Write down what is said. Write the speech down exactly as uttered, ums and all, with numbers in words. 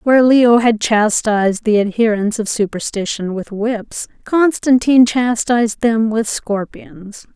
Where Leo had chastised the adherents of superstition with whips, Constantine chastised them with scorpions.